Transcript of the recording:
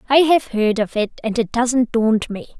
I have heard of it and it doesn't daunt me.